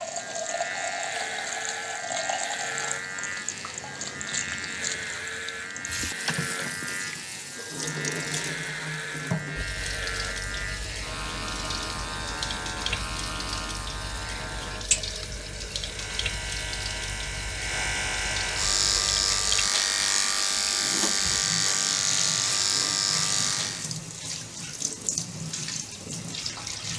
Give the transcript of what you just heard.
(no speech)